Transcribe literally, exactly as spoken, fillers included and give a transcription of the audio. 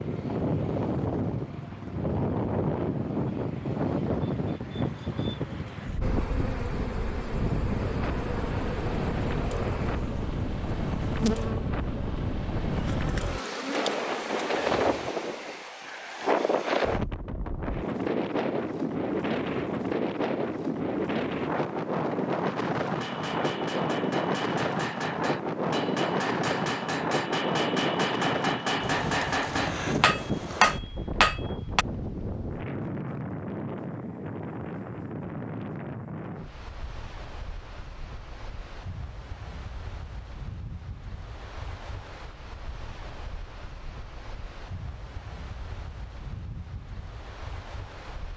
(no speech)